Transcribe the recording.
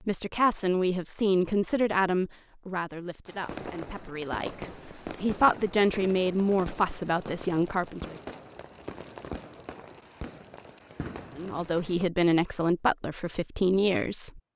Mr. Casson, we have seen, considered Adam rather lifted up and peppery-like. He thought the gentry made more fuss about this young carpenter, although he had been an excellent butler for 15 years.